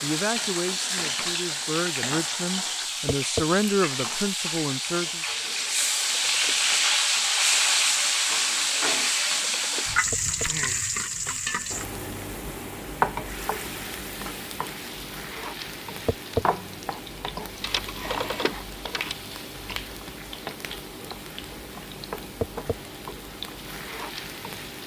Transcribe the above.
the evacuation of Petersburg and Richmond, and the surrender of the principal insurgents.